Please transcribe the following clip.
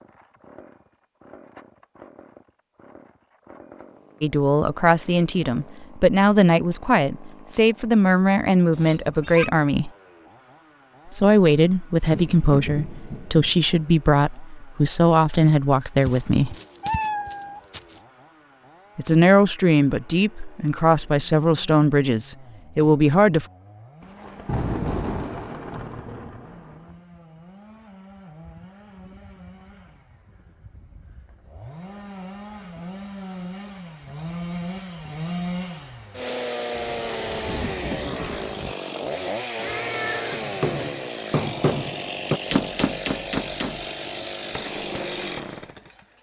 A duel across the Antietam, but now the night was quiet, save for the murmur and movement of a great army. So I waited, with heavy composure, till she should be brought, who so often had walked there with me. It's a narrow stream, but deep, and crossed by several stone bridges. It will be hard to...